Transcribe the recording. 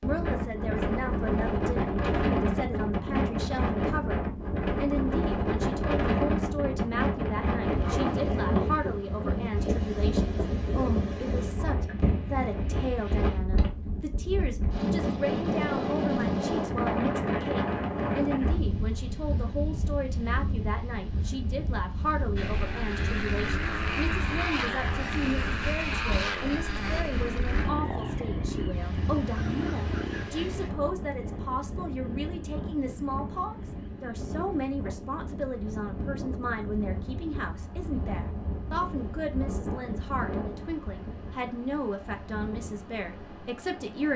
Marilla said there was enough for another dinner and told me to set it on the pantry shelf and cover it. And indeed, when she told the whole story to Matthew that night, she did laugh heartily over Anne's tribulations. Oh, it was such a pathetic tale, Diana. The tears just rained down over my cheeks while I mixed the cake. And indeed, when she told the whole story to Matthew that night, she did laugh heartily over Anne's tribulations. Mrs. Lynde was up to see Mrs. Barry today, and Mrs. Barry was in an awful state, she wailed. Oh, Diana, do you suppose that it's possible you're really taking the smallpox? There are so many responsibilities on a person's mind when they're keeping house, isn't there? Often good Mrs. Lynde's heart in a twinkling had no effect on Mrs. Barry, except it irritated